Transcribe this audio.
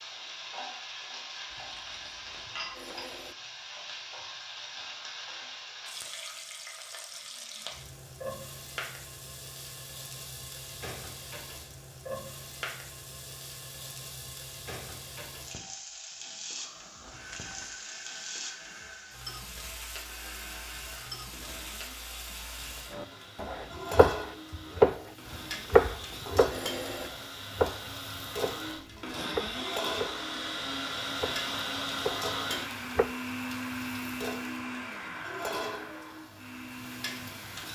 (no speech)